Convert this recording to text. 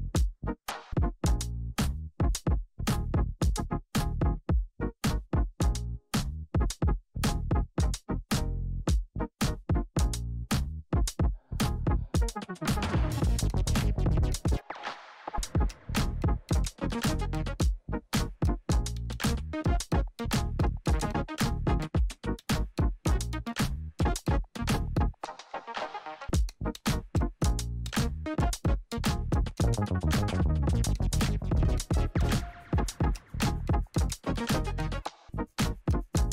(no speech)